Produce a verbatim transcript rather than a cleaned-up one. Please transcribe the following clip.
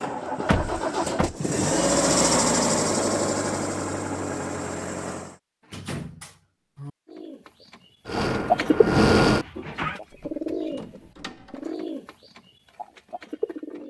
(no speech)